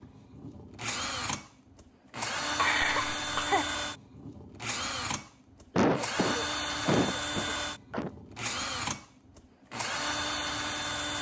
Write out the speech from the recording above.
(no speech)